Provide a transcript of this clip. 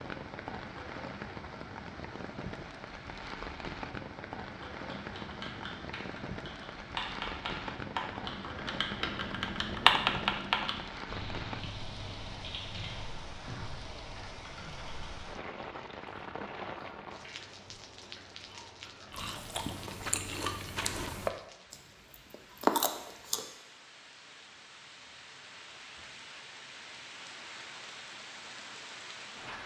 (no speech)